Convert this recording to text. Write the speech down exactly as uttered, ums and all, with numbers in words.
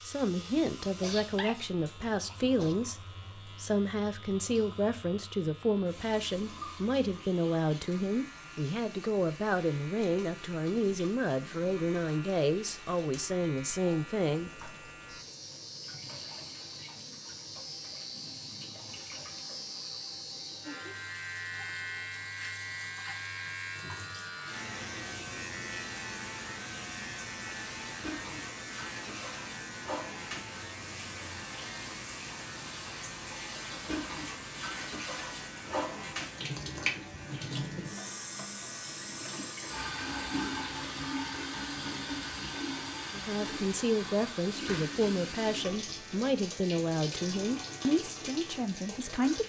some hint of a recollection of past feelings, some half-concealed reference to the former passion might have been allowed to him. We had to go about in the rain up to our knees in mud for eight or nine days, always saying the same thing. Half-concealed reference to the former passion might have been allowed to him. Mister Trenton has kindly